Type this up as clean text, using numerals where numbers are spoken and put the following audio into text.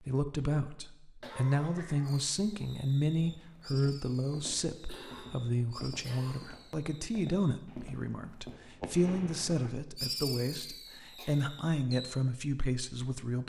They looked about, and now the thing was sinking, and Minnie heard the low sip of the encroaching water. "Like a tea donut," he remarked, feeling the set of it at the waist and eyeing it from a few paces with real